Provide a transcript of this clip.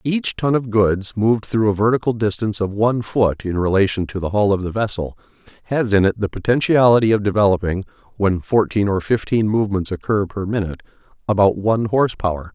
Each ton of goods moved through a vertical distance of 1 foot in relation to the hull of the vessel has in it the potentiality of developing, when 14 or 15 movements occur per minute, about 1 horsepower.